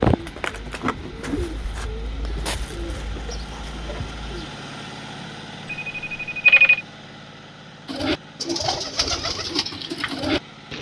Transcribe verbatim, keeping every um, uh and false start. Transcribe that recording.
(no speech)